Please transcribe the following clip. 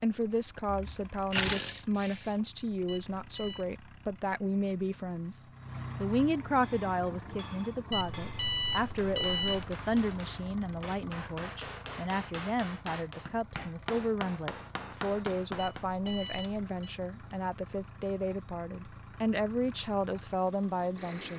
And for this cause, said Palamedes, mine offence to you is not so great, but that we may be friends. The winged crocodile was kicked into the closet. After it were hurled the thunder machine and the lightning torch, and after them clattered the cups and the silver rundlet. 4 days without finding of any adventure, and at the 5th day they departed. And everych held as fell them by adventure.